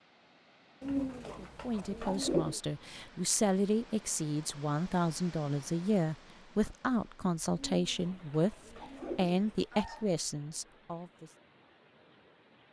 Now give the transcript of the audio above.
Appointed postmaster whose salary exceeds $1,000 a year without consultation with and the acquiescence of the